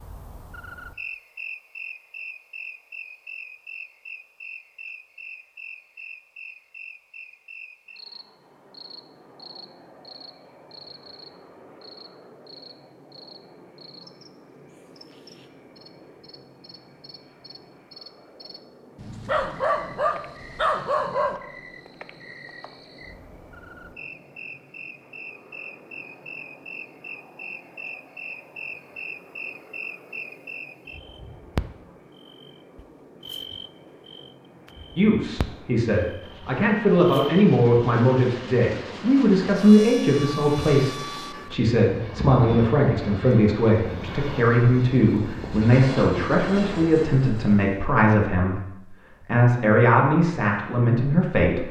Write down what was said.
Use, he said. I can't fiddle about any more with my motive today. We were discussing the age of this old place, she said, smiling in the frankest and friendliest way. To carry him too, when they so treacherously attempted to make prize of him. As Ariadne sat lamenting her fate,